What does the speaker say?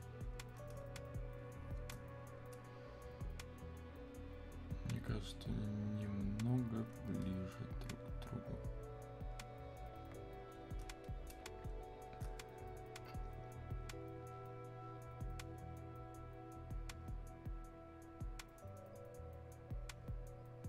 Мне кажется, они немного ближе друг к другу.